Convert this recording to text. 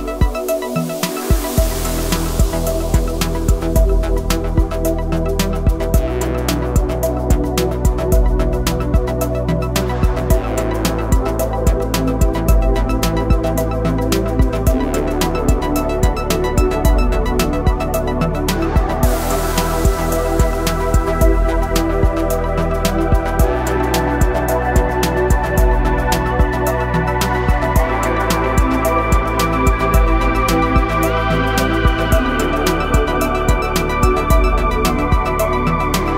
(no speech)